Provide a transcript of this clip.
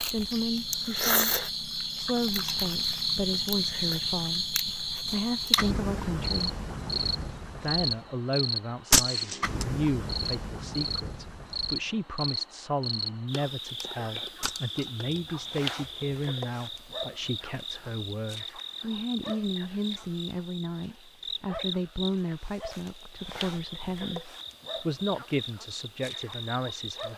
Gentlemen, he said. Slow he spoke, but his voice carried far. I have to think of our country. Diana, alone of outsiders, knew the fatal secret, but she promised solemnly never to tell, and it may be stated here and now that she kept her word. We had evening hymn singing every night, after they'd blown their pipe smoke to the quarters of heaven. Was not given to subjective analysis her